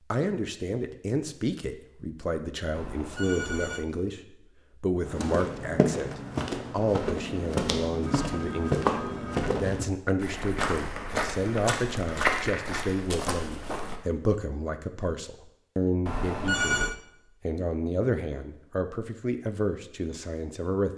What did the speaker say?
"I understand it and speak it," replied the child in fluent enough English, but with a marked accent. All Oceania belongs to the English. That's an understood thing. Send off a child just as they would money, and book him like a parcel. Learn it equally, and on the other hand, are perfectly averse to the science of arithmetic.